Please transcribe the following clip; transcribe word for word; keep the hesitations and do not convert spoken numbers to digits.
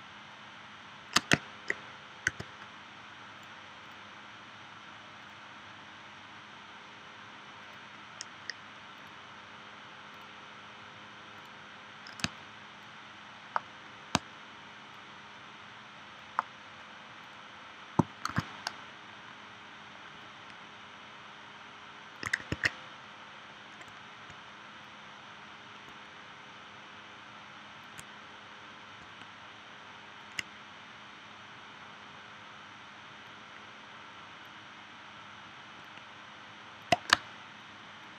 (no speech)